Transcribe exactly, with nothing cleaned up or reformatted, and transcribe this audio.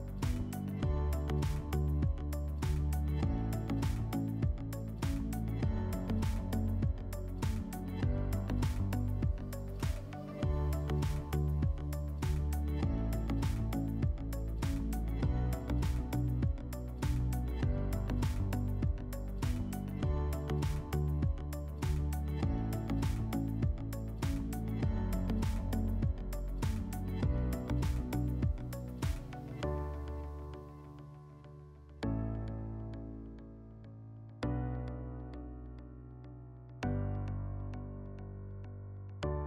(no speech)